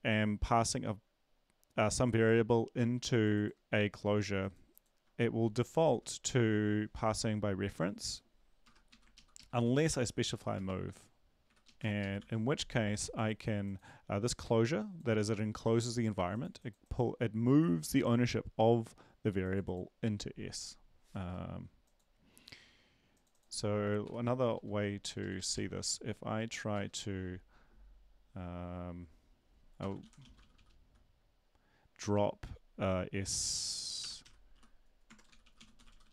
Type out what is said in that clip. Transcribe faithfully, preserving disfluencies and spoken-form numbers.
am passing a, uh, some variable into a closure, it will default to passing by reference unless I specify move. And in which case I can, uh, this closure, that is, it encloses the environment, it, pull, it moves the ownership of the variable into S. Um, so another way to see this, if I try to um, I'll drop uh, S